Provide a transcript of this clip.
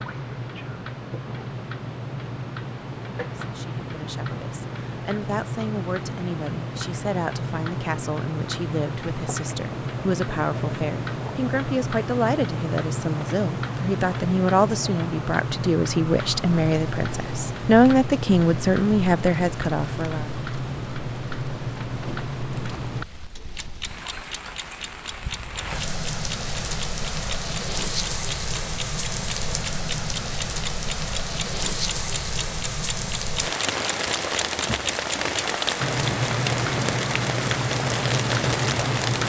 said she had been a shepherdess, and without saying a word to anybody, she set out to find the castle in which he lived with his sister, who was a powerful fairy. King Grumpy was quite delighted to hear that his son was ill, for he thought that he would all the sooner be brought to do as he wished, and marry the princess, knowing that the king would certainly have their heads cut off for allowing him.